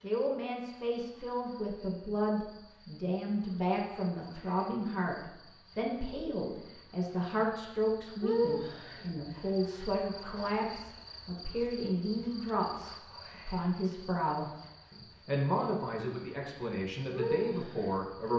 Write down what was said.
The old man's face filled with the blood dammed back from the throbbing heart, then paled as the heart-strokes weakened and the cold sweat of collapse appeared in beady drops upon his brow. And modifies it with the explanation that the day before, a